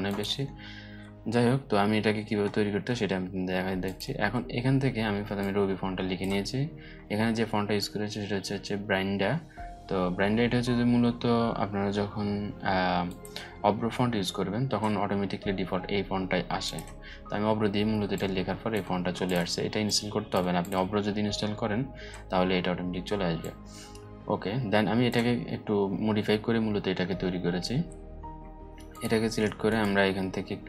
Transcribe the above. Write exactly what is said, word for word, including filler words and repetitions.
অনেক বেশি। যাই হোক, তো আমি এটাকে কীভাবে তৈরি করতে হয় সেটা আমি দেখাই দিচ্ছি। এখন এখান থেকে আমি প্রথমে রবি ফন্টটা লিখে নিয়েছি। এখানে যে ফন্টটা ইউজ করেছি সেটা হচ্ছে হচ্ছে ব্রাইন্ডা। তো ব্রাইন্ডা এটা হচ্ছে যে মূলত আপনারা যখন অব্র ফন্ট ইউজ করবেন তখন অটোমেটিকলি ডিফল্ট এই ফন্টটাই আসে। তো আমি অব্র দিয়ে মূলত এটা লেখার পর এই ফন্টটা চলে আসছে। এটা ইনস্টল করতে হবে না, আপনি অব্র যদি ইনস্টল করেন তাহলে এটা অটোমেটিক চলে আসবে। ওকে, দেন আমি এটাকে একটু মডিফাই করে মূলত এটাকে তৈরি করেছি। এটাকে সিলেক্ট করে আমরা এখান থেকে